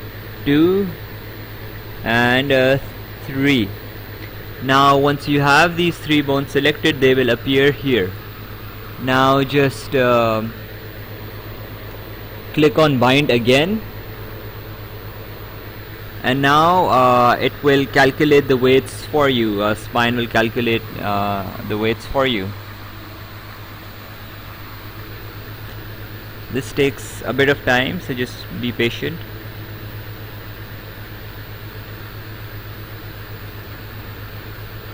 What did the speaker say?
2 and 3. Now once you have these 3 bones selected, they will appear here. Now just click on bind again, and now it will calculate the weights for you. Spine will calculate the weights for you. This takes a bit of time, so just be patient.